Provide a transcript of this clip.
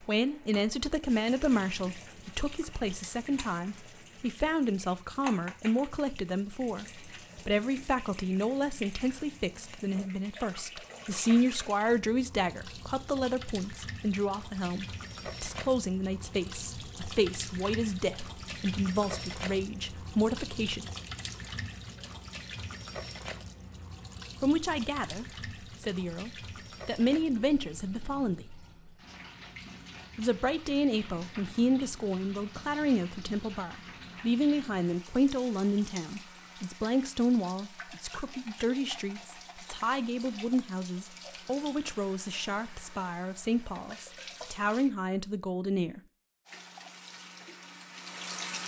When, in answer to the command of the marshal, he took his place a second time, he found himself calmer and more collected than before, but every faculty no less intensely fixed than it had been at first. The senior squire drew his dagger, cut the leather points, and drew off the helm, disclosing the knight's face, a face white as death and convulsed with rage, mortification. "From which I gather," said the Earl, "that many adventures have befallen thee." It was a bright day in April when he and Gascoyne rode clattering out through Temple Bar, leaving behind them quaint old London town, its blank stone wall, its crooked, dirty streets, its high-gabled wooden houses, over which rose the sharp spire of St. Paul's, towering high into the golden air.